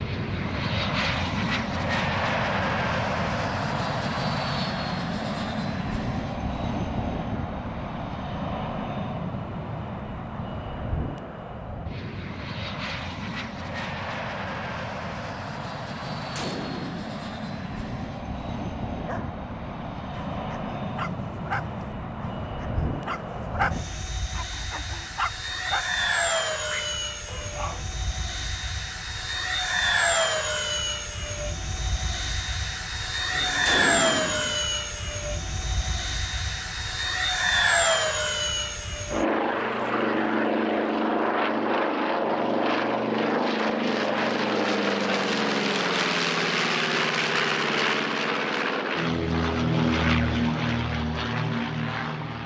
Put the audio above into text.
(no speech)